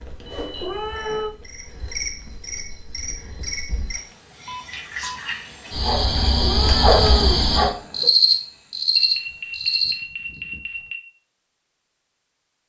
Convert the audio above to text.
(no speech)